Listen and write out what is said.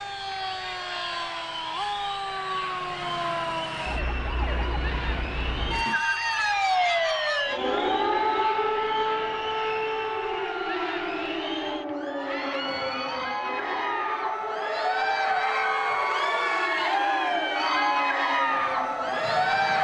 (no speech)